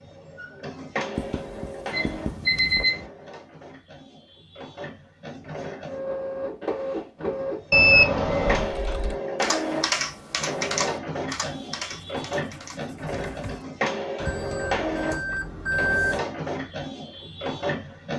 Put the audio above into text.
(no speech)